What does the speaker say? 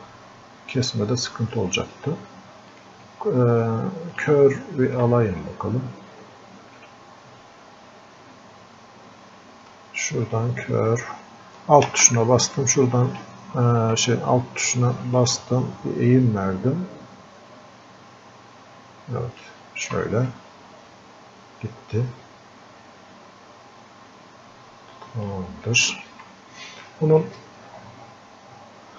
kesmede sıkıntı olacaktı. Kör bir alayım bakalım. Şuradan kör. Alt tuşuna bastım. Şuradan alt tuşuna bastım. Bir eğim verdim. Evet. Şöyle. Gitti. Tamamdır. Bunun